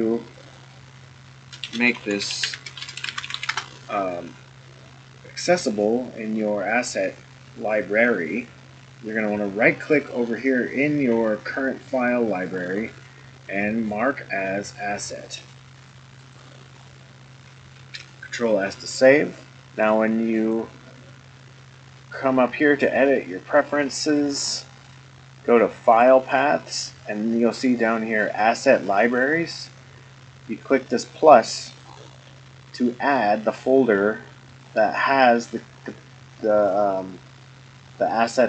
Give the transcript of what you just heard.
to make this accessible in your asset library, you're going to want to right click over here in your current file library and mark as asset. Control S to save. Now when you come up here to edit your preferences, go to file paths and you'll see down here asset libraries. You click this plus to add the folder that has the asset